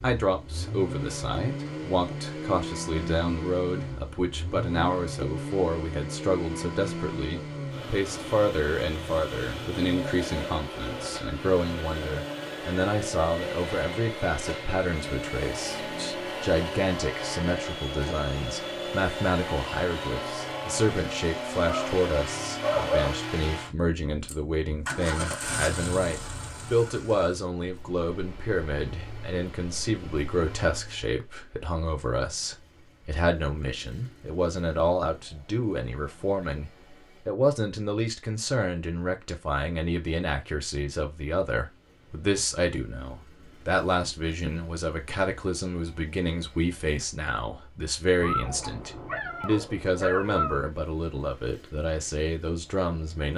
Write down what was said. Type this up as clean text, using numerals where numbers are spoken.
I dropped over the side, walked cautiously down the road, up which but an hour or so before we had struggled so desperately, paced farther and farther, with an increasing confidence and a growing wonder, and then I saw that over every facet patterns were traced, gigantic symmetrical designs, mathematical hieroglyphs. The serpent shape flashed toward us, vanished beneath, merging into the waiting thing. I had been right. Built it was only of globe and pyramid, an inconceivably grotesque shape. It hung over us. It had no mission. It wasn't at all out to do any reforming. It wasn't in the least concerned in rectifying any of the inaccuracies of the other. But this I do know. That last vision was of a cataclysm whose beginnings we face now, this very instant. It is because I remember but a little of it that I say those drums may not